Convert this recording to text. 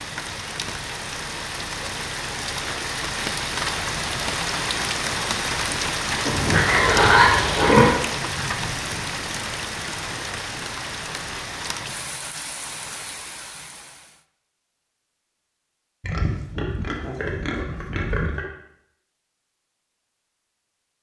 (no speech)